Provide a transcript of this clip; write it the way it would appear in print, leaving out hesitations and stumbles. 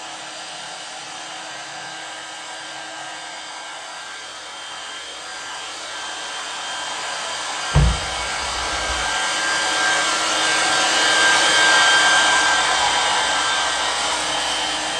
(no speech)